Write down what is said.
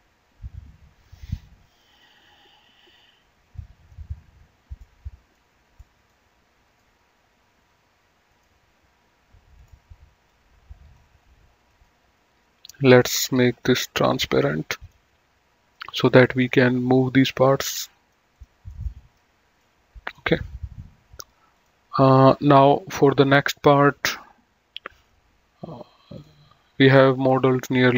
Let's make this transparent so that we can move these parts. Okay. Now for the next part, we have modeled nearly